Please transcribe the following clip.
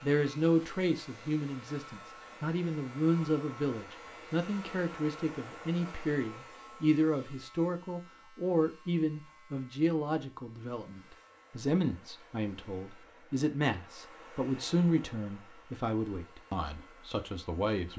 There is no trace of human existence, not even the ruins of a village, nothing characteristic of any period, either of historical or even of geological development. His Eminence, I am told, is at mass, but would soon return if I would wait. Such as the waves